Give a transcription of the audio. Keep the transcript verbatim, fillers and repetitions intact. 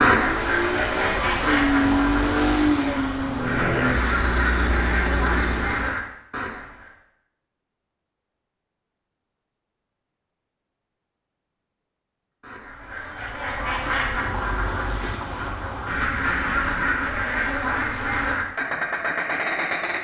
(no speech)